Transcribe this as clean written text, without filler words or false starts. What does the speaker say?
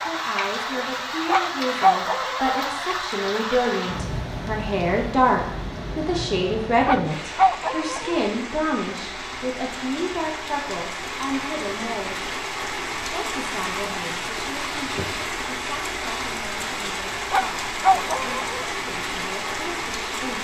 Her eyes were of a clear hazel, but exceptionally brilliant. Her hair dark, with a shade of red in it. Her skin brownish, with a tiny dark freckles and little moles. What Cassandra made that she was interested